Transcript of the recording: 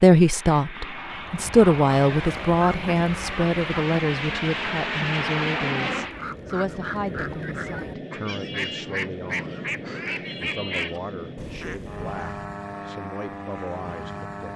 There he stopped, and stood a while with his broad hands spread over the letters which he had cut in those early days, so as to hide them from his sight. The current moved slowly on, and from the water, shaped black, some white bubble eyes looked